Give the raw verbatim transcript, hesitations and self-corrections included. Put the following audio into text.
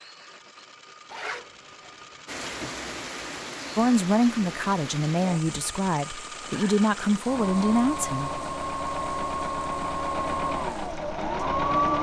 Warren's running from the cottage in the manner you described, but you did not come forward and denounce him.